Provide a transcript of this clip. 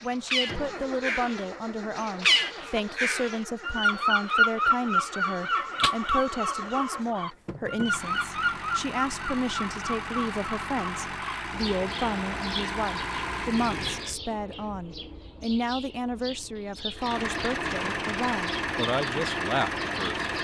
When she had put the little bundle under her arm, thanked the servants of Pine Farm for their kindness to her, and protested once more her innocence, she asked permission to take leave of her friends, the old farmer and his wife. The months sped on, and now the anniversary of her father's birthday arrived. But I just laughed at first.